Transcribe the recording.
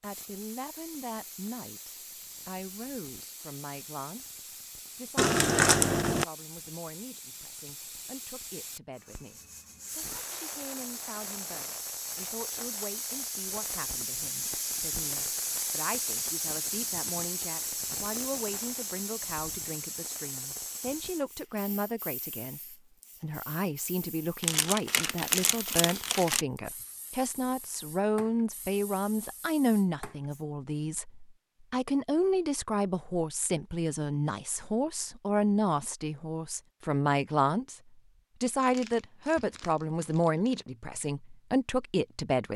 At 11 that night, I rose from my glance, decided the problem was more immediately pressing, and took it to bed with me. Perhaps she came and found him better, and thought she would wait and see what happened to him, said Nina. But I think you fell asleep that morning, Jack, while you were waiting for Brindle Cow to drink at the stream. Then she looked at Grandmother Great again, and her eyes seemed to be looking right at that little burnt forefinger. Chestnuts, roans, bay rums, I know nothing of all these. I can only describe a horse simply as a nice horse or a nasty horse. From my glance, decided that Herbert's problem was the more immediately pressing, and took it to bed with